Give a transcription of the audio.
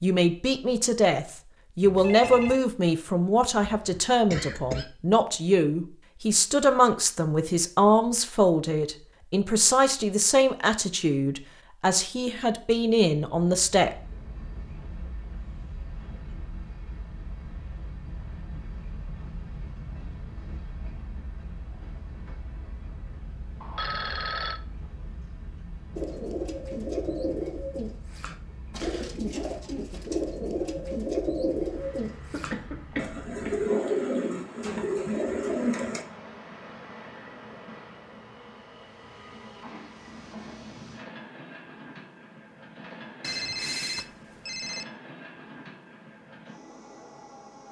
You may beat me to death. You will never move me from what I have determined upon, not you." He stood amongst them with his arms folded, in precisely the same attitude as he had been in on the step.